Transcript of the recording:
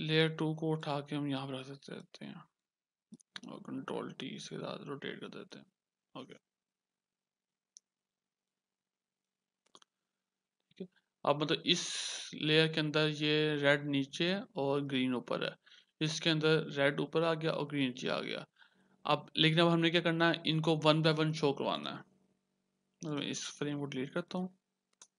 Layer 2 को उठा के हम यहाँ पर रख देते हैं और कंट्रोल T से रोटेट कर देते हैं। ओके, ठीक है। अब मतलब इस लेयर के अंदर ये रेड नीचे और ग्रीन ऊपर है, इसके अंदर रेड ऊपर आ गया और ग्रीन नीचे आ गया। अब लेकिन अब हमने क्या करना है, इनको 1 बाय 1 शो करवाना है। तो मैं इस फ्रेम को डिलीट करता हूँ